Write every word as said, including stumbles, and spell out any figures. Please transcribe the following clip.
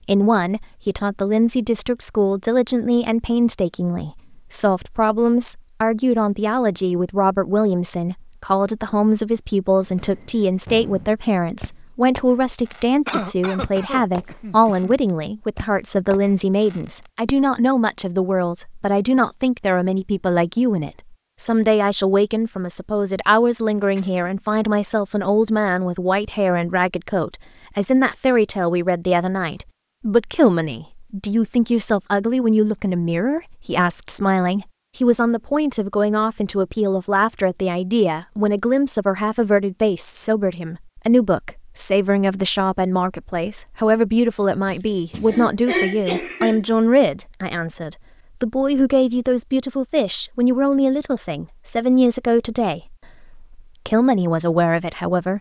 In one, he taught the Lindsay District School diligently and painstakingly, solved problems, argued on theology with Robert Williamson, called at the homes of his pupils and took tea in state with their parents, went to a rustic dance or two and played havoc, all unwittingly, with the hearts of the Lindsay maidens. I do not know much of the world, but I do not think there are many people like you in it. Some day I shall waken from a supposed hour's lingering here and find myself an old man with white hair and ragged coat, as in that fairy tale we read the other night. But Kilmeny, do you think yourself ugly when you look in a mirror? He asked, smiling. He was on the point of going off into a peal of laughter at the idea, when a glimpse of her half-averted face sobered him. A new book, savouring of the shop and marketplace, however beautiful it might be, would not do for you. I am John Ridd, I answered. The boy who gave you those beautiful fish when you were only a little thing, seven years ago today. Kilmeny was aware of it, however,